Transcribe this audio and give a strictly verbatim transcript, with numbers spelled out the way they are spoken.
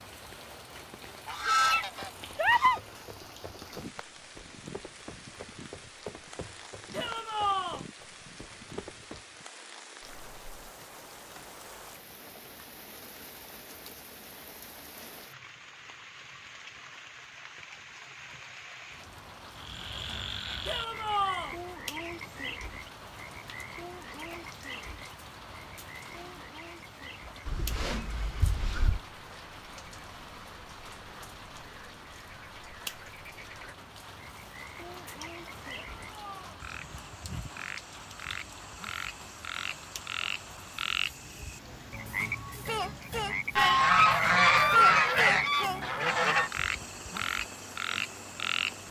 (no speech)